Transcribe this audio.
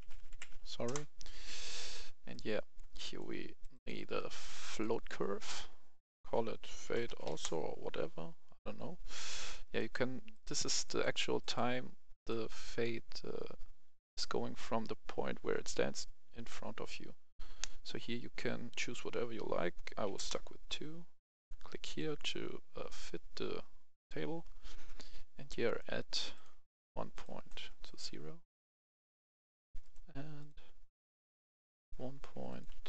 Sorry. And yeah, here we need a float curve. Call it fade also or whatever. I don't know. Yeah, you can. This is the actual time the fade is going from the point where it stands in front of you. So here you can choose whatever you like. I was stuck with 2. Click here to fit the table, and here add 1 point to 0 and 1 point